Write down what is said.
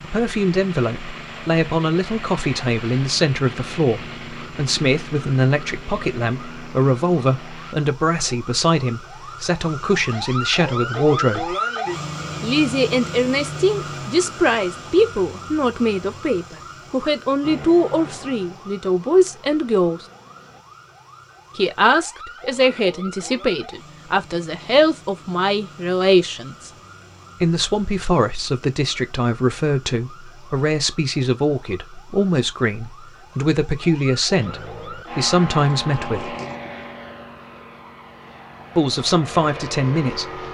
A perfumed envelope lay upon a little coffee table in the centre of the floor, and Smith, with an electric pocket lamp, a revolver, and a brassey beside him, sat on cushions in the shadow of the wardrobe. Lizzie and Ernestine despised people not made of paper, who had only 2 or 3 little boys and girls. He asked, as I had anticipated, after the health of my relations. In the swampy forests of the district I have referred to, a rare species of orchid, almost green, and with a peculiar scent, is sometimes met with. Balls of some 5 to 10 minutes